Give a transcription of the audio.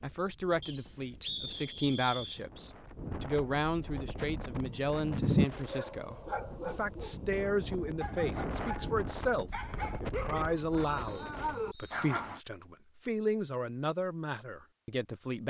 I first directed the fleet of 16 battleships to go round through the Straits of Magellan to San Francisco. The fact stares you in the face. It speaks for itself. It cries aloud. But feelings, gentlemen, feelings are another matter. To get the fleet